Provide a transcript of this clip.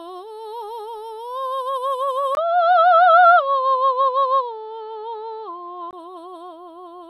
(no speech)